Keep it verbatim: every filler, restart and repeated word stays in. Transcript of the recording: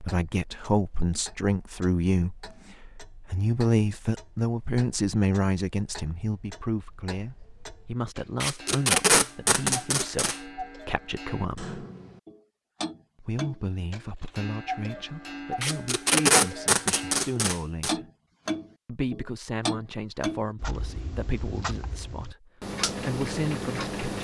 but I get hope and strength through you. And you believe that though appearances may rise against him, he'll be proved clear? He must at last own up that he himself captured Kawam. We all believe up at the lodge, Rachel, that he'll be freed from suspicion sooner or later. Be because San Juan changed our foreign policy, that people will visit the spot, and will send from